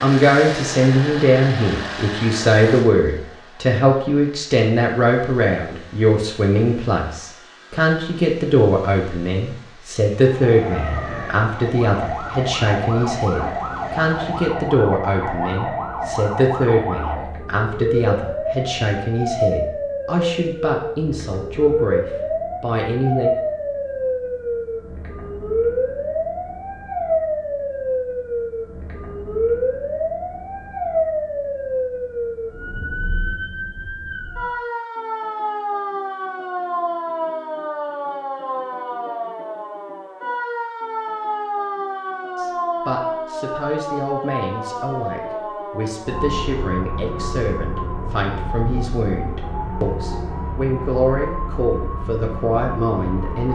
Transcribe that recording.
I'm going to send him down here, if you say the word, to help you extend that rope around your swimming place. Can't you get the door open then? Said the third man, after the other had shaken his head. Can't you get the door open then? Said the third man, after the other had shaken his head. I should but insult your grief by any length. But suppose the old man's awake, whispered the shivering ex-servant, faint from his wound. When Gloria called for the quiet mind and